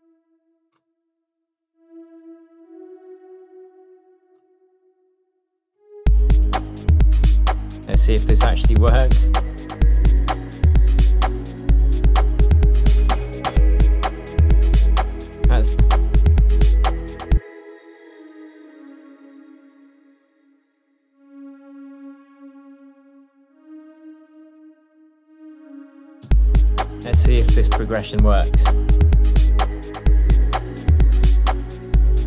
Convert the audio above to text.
Let's see if this actually works. Let's see if this progression works.